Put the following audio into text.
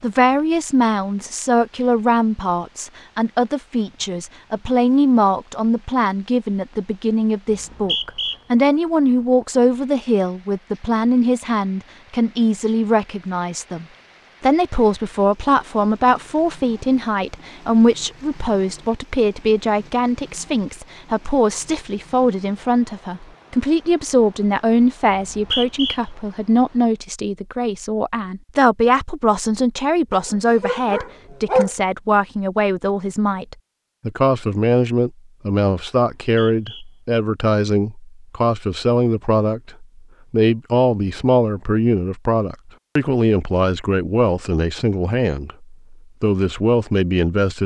The various mounds, circular ramparts, and other features are plainly marked on the plan given at the beginning of this book, and anyone who walks over the hill with the plan in his hand can easily recognise them. Then they paused before a platform about 4 feet in height, on which reposed what appeared to be a gigantic sphinx, her paws stiffly folded in front of her. Completely absorbed in their own affairs, the approaching couple had not noticed either Grace or Anne. "There'll be apple blossoms and cherry blossoms overhead," Dickon said, working away with all his might. "The cost of management, amount of stock carried, advertising, cost of selling the product may all be smaller per unit of product. Frequently implies great wealth in a single hand, though this wealth may be invested